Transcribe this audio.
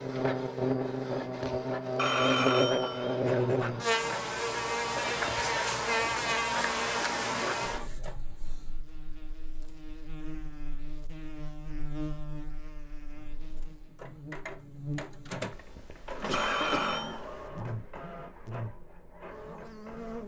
(no speech)